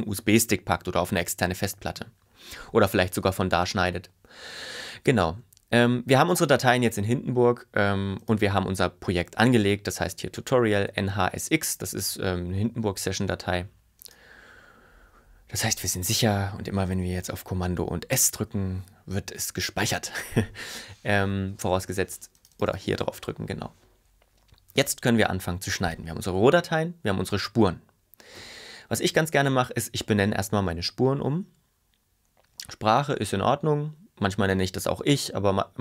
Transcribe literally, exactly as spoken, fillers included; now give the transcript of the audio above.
U S B-Stick packt oder auf eine externe Festplatte. Oder vielleicht sogar von da schneidet. Genau. Ähm, wir haben unsere Dateien jetzt in Hindenburg ähm, und wir haben unser Projekt angelegt. Das heißt hier Tutorial N H S X. Das ist ähm, eine Hindenburg-Session-Datei. Das heißt, wir sind sicher und immer wenn wir jetzt auf Kommando und S drücken, wird es gespeichert. ähm, vorausgesetzt, oder hier drauf drücken, genau. Jetzt können wir anfangen zu schneiden. Wir haben unsere Rohdateien, wir haben unsere Spuren. Was ich ganz gerne mache, ist, ich benenne erstmal meine Spuren um. Sprache ist in Ordnung. Manchmal nenne ich das auch ich, aber